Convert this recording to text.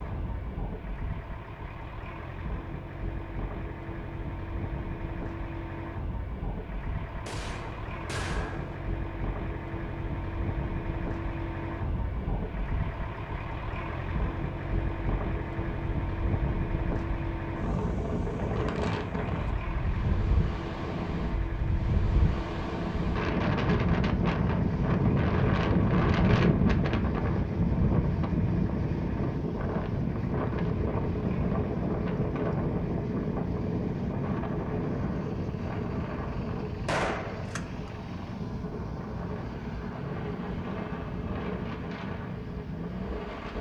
(no speech)